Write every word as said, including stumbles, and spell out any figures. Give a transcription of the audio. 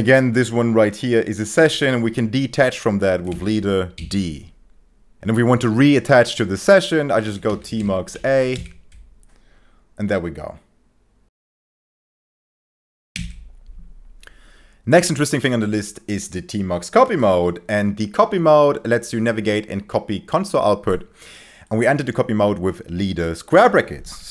Again, this one right here is a session, and we can detach from that with leader D. And if we want to reattach to the session, I just go tmux A, and there we go. Next interesting thing on the list is the tmux copy mode, and the copy mode lets you navigate and copy console output. And we entered the copy mode with leader square brackets.